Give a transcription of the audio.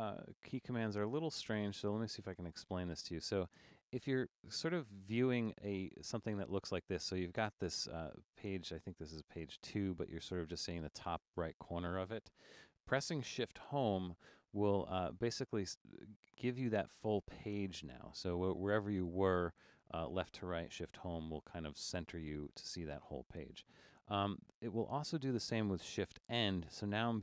key commands are a little strange, so let me see if I can explain this to you. So if you're sort of viewing something that looks like this, so you've got this page, I think this is page 2, but you're sort of just seeing the top right corner of it. Pressing Shift Home will basically give you that full page now. So wherever you were, left to right, Shift Home will kind of center you to see that whole page. It will also do the same with Shift End. So now I'm